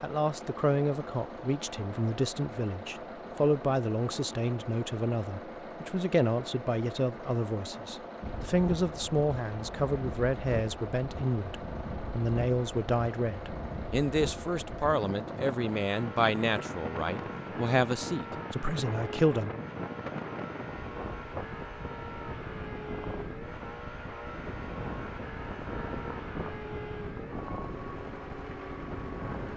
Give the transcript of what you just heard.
At last the crowing of a cock reached him from the distant village, followed by the long-sustained note of another, which was again answered by yet other voices. The fingers of the small hands covered with red hairs were bent inward, and the nails were dyed red. "In this first Parliament every man, by natural right, will have a seat." "The prisoner killed him."